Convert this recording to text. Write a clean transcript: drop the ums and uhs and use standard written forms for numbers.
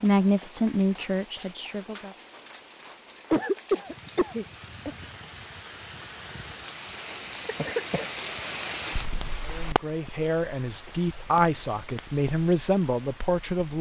The magnificent new church had shriveled up. Iron gray hair and his deep eye sockets made him resemble the portrait of